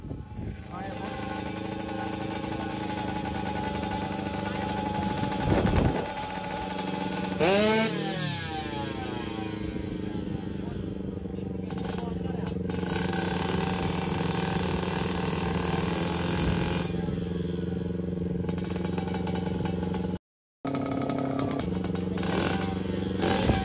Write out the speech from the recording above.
(no speech)